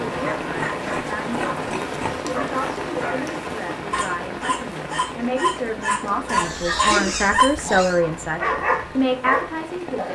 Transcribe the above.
It may be served with small sandwiches or on crackers, celery, and such to make appetizing food.